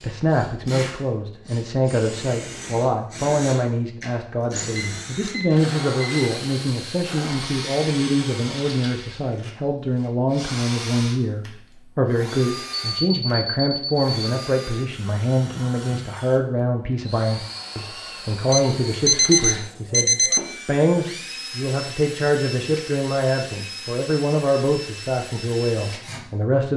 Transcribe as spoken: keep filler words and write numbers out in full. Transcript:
It snapped, its mouth closed, and it sank out of sight, while I, falling on my knees, asked God to save me. The disadvantages of a rule making a session include all the meetings of an ordinary society held during a long time of one year are very great. In changing my cramped form to an upright position, my hand came against a hard, round piece of iron. And calling to the ship's cooper, he said, "Bangs, you will have to take charge of the ship during my absence, for every one of our boats is fastened to a whale, and the rest of